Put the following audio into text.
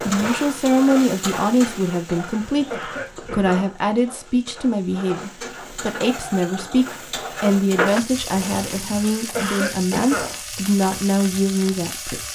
The usual ceremony of the audience would have been complete, could I have added speech to my behavior. But apes never speak, and the advantage I had of having been a man did not now yield me that.